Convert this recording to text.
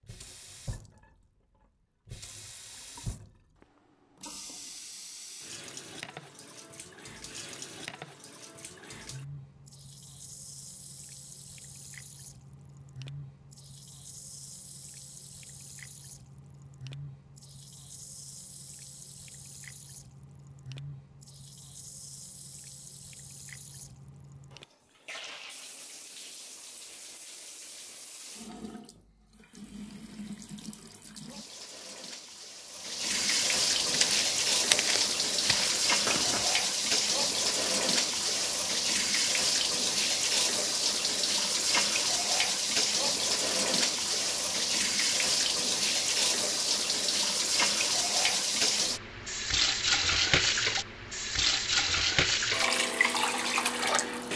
(no speech)